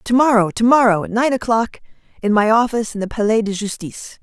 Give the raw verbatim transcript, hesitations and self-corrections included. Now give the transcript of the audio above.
Tomorrow, tomorrow, at nine o'clock, in my office in the Palais de Justice.